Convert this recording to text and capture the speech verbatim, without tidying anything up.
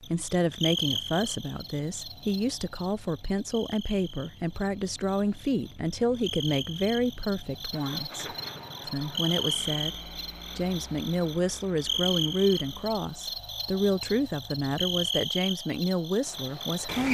Instead of making a fuss about this, he used to call for pencil and paper and practice drawing feet until he could make very perfect ones. And when it was said, "James McNeill Whistler is growing rude and cross," the real truth of the matter was that James McNeill Whistler was hangry.